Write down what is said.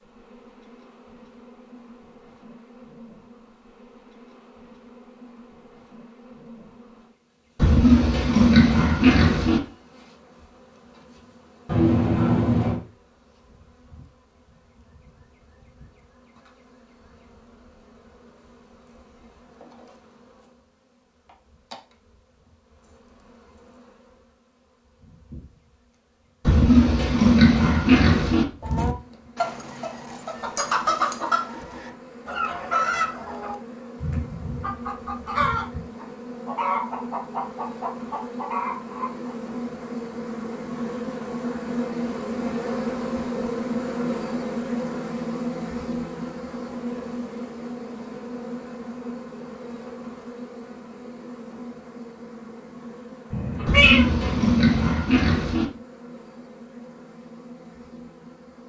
(no speech)